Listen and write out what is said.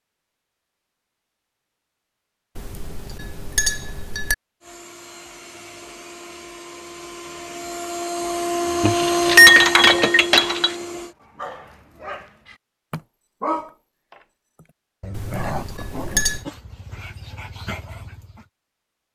(no speech)